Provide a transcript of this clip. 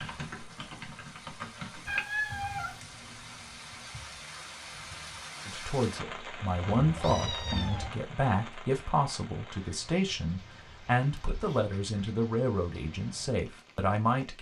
Towards it. My one thought being to get back, if possible, to the station and put the letters into the railroad agent's safe, that I might